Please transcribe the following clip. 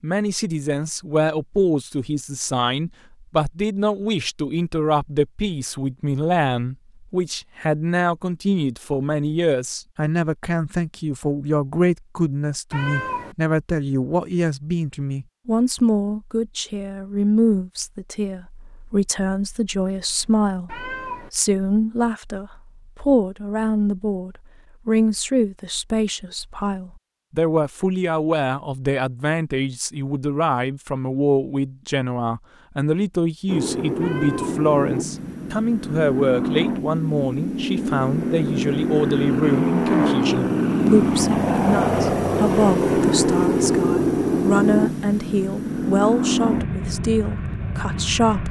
Many citizens were opposed to his design, but did not wish to interrupt the peace with Milan, which had now continued for many years. I never can thank you for your great goodness to me, never tell you what he has been to me. Once more good cheer removes the tear, returns the joyous smile. Soon laughter, poured around the board, rings through the spacious pile. They were fully aware of the advantages he would derive from a war with Genoa, and the little use it would be to Florence. Coming to her work late one morning, she found the usually orderly room in confusion. Loops at night, above the starry sky, runner and heel, well shod with steel, cut sharp